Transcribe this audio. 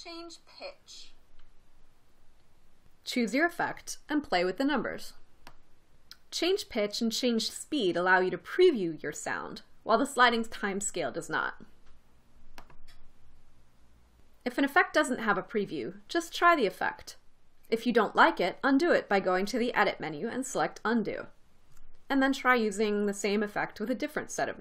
Change pitch. Choose your effect and play with the numbers. Change pitch and change speed allow you to preview your sound, while the sliding time scale does not. If an effect doesn't have a preview, just try the effect. If you don't like it, undo it by going to the Edit menu and select Undo. And then try using the same effect with a different set of